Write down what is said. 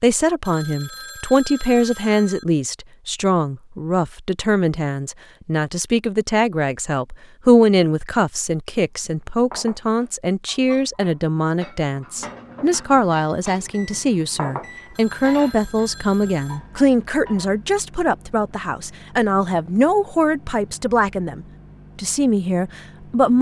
They set upon him 20 pairs of hands at least, strong, rough, determined hands, not to speak of the Tagrags' help, who went in with cuffs and kicks and pokes and taunts and cheers and a demonic dance. Miss Carlyle is asking to see you, sir, and Colonel Bethel's come again. Clean curtains are just put up throughout the house, and I'll have no horrid pipes to blacken them. To see me here, but